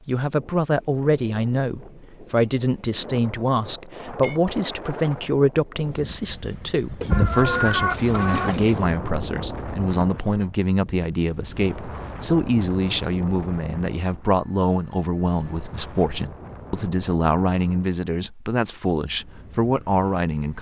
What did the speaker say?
You have a brother already, I know, for I didn't disdain to ask, but what is to prevent your adopting a sister, too? In the first gush of feeling, I forgave my oppressors, and was on the point of giving up the idea of escape. So easily shall you move a man that you have brought low and overwhelmed with misfortune. To disallow riding in visitors, but that's foolish, for what are riding and